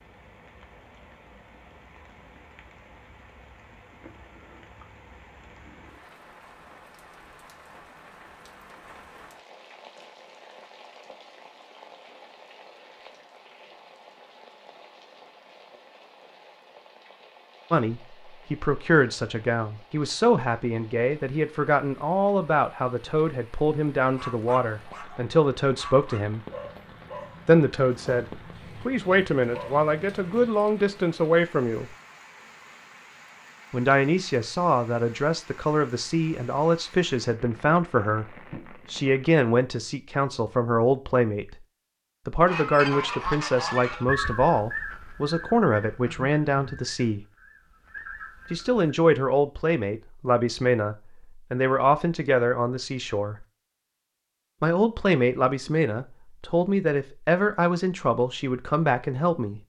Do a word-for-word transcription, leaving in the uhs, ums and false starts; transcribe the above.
Money, he procured such a gown. He was so happy and gay that he had forgotten all about how the toad had pulled him down to the water, until the toad spoke to him. Then the toad said, "Please wait a minute while I get a good long distance away from you." When Dionysia saw that a dress the color of the sea and all its fishes had been found for her, she again went to seek counsel from her old playmate. The part of the garden which the princess liked most of all was a corner of it which ran down to the sea. She still enjoyed her old playmate, Labismena, and they were often together on the seashore. My old playmate Labismena told me that if ever I was in trouble she would come back and help me.